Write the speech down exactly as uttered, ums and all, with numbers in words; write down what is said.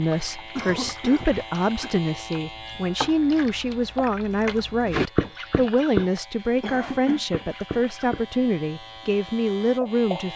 Her stupid obstinacy when she knew she was wrong and I was right, her willingness to break our friendship at the first opportunity, gave me little room to